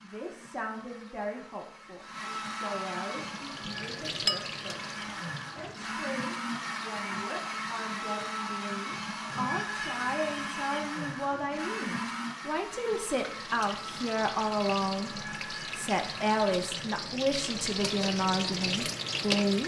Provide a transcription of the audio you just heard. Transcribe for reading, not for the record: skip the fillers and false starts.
This sounded very hopeful. Noelle needed the first verse. In spring, when lips are getting blue, I'll try and tell you what I mean. Why do you sit out here all alone? Said Alice, not wishing to begin an argument. Blue?